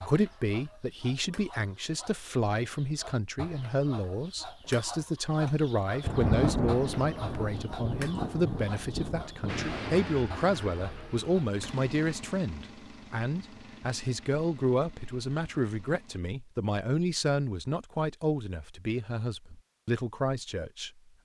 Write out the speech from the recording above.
Could it be that he should be anxious to fly from his country and her laws, just as the time had arrived when those laws might operate upon him for the benefit of that country? Gabriel Crasweller was almost my dearest friend, and as his girl grew up, it was a matter of regret to me that my only son was not quite old enough to be her husband. Little Christchurch,